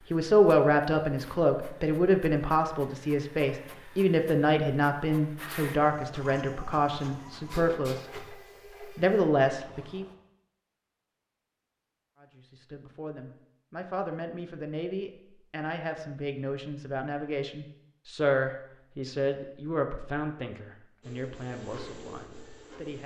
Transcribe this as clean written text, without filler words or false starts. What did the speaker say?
He was so well wrapped up in his cloak that it would have been impossible to see his face, even if the night had not been so dark as to render precaution superfluous. Nevertheless, the keeper who stood before them. My father meant me for the Navy, and I have some vague notions about navigation. Sir, he said, you are a profound thinker, and your plan was sublime. That he had